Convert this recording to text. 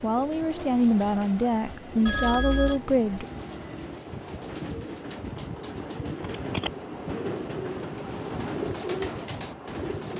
While we were standing about on deck, we saw the little brig.